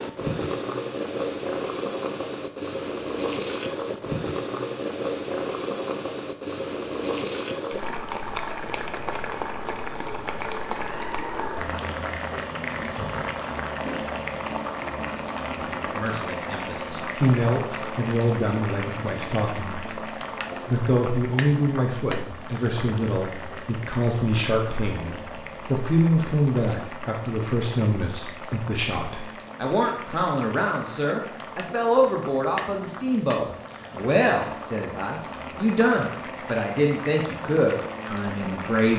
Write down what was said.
Merciless emphasis. He knelt and rolled down the leg twice, talking. But though he only moved my foot ever so little, it caused me sharp pain, for feeling was coming back after the first numbness of the shot. I weren't crawling around, sir. I fell overboard off of the steamboat. Well, says I, you done it, but I didn't think you could. I'm in the grave